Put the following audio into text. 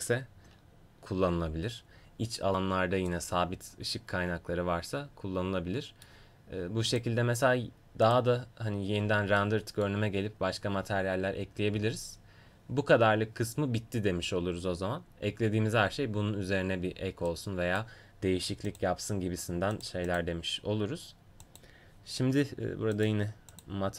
ise kullanılabilir. İç alanlarda yine sabit ışık kaynakları varsa kullanılabilir. Bu şekilde mesela daha da hani yeniden rendered görünüme gelip başka materyaller ekleyebiliriz. Bu kadarlık kısmı bitti demiş oluruz o zaman. Eklediğimiz her şey bunun üzerine bir ek olsun veya değişiklik yapsın gibisinden şeyler demiş oluruz. Şimdi burada yine